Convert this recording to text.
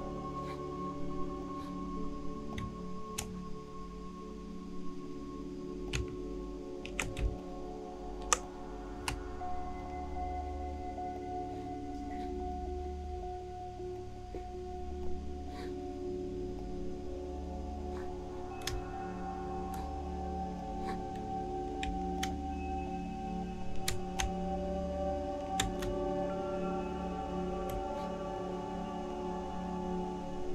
(no speech)